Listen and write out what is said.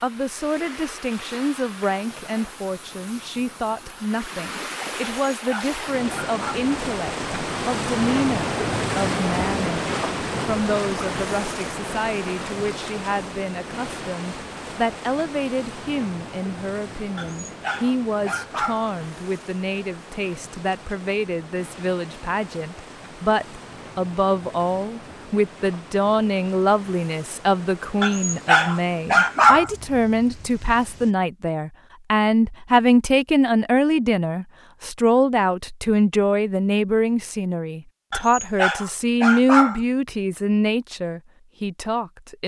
Of the sordid distinctions of rank and fortune she thought nothing. It was the difference of intellect, of demeanor, of manner, from those of the rustic society to which she had been accustomed, that elevated him in her opinion. He was charmed with the native taste that pervaded this village pageant, but, above all, with the dawning loveliness of the Queen of May. I determined to pass the night there, and, having taken an early dinner, strolled out to enjoy the neighboring scenery, taught her to see new beauties in nature. He talked